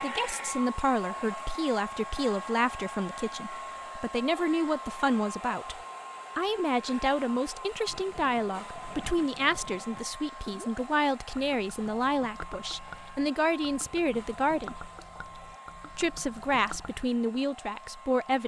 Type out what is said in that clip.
The guests in the parlor heard peal after peal of laughter from the kitchen, but they never knew what the fun was about. I imagined out a most interesting dialogue between the asters and the sweet peas and the wild canaries in the lilac bush and the guardian spirit of the garden. Strips of grass between the wheel tracks bore evidence